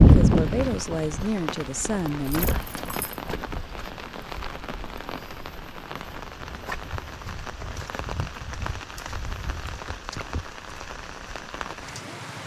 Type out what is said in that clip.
because Barbados lies nearer to the sun than England.